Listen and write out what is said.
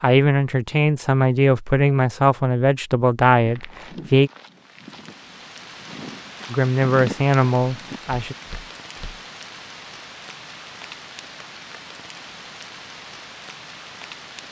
I even entertained some idea of putting myself on a vegetable diet. Vegan, graminivorous animal. I should.